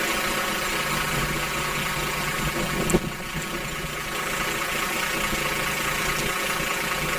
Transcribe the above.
(no speech)